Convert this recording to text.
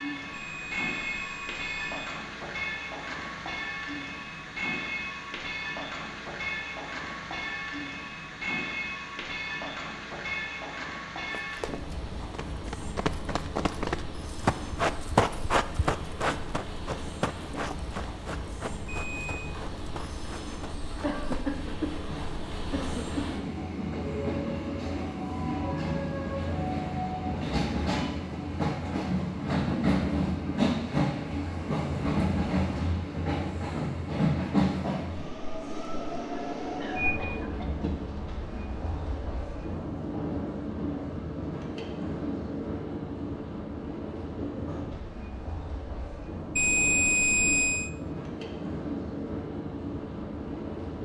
(no speech)